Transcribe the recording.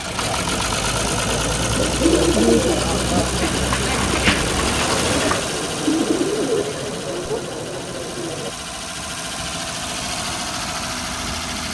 (no speech)